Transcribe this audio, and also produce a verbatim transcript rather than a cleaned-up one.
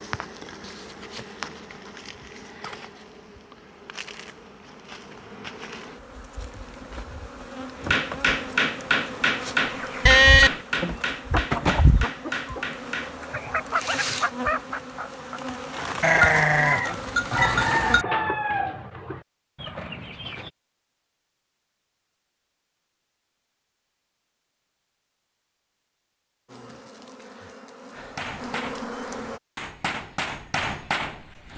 (no speech)